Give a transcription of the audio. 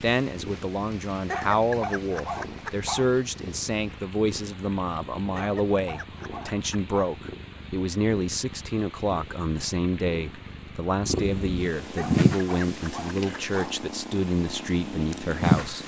Then, as with the long-drawn howl of a wolf, there surged and sank the voices of the mob a mile away. Tension broke. It was nearly 16 o'clock on the same day, the last day of the year, that Mabel went into the little church that stood in the street beneath her house.